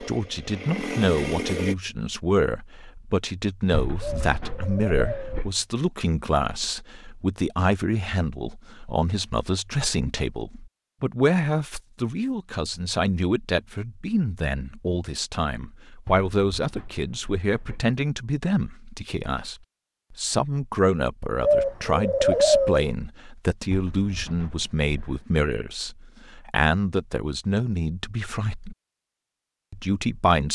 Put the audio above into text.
Georgie did not know what illusions were, but he did know that a mirror was the looking-glass with the ivory handle on his mother's dressing-table. "But where have the real cousins I knew at Deptford been, then, all this time, while those other kids were here pretending to be them?" Dickie asked. Some grown-up or other tried to explain that the illusion was made with mirrors, and that there was no need to be frightened. Duty binds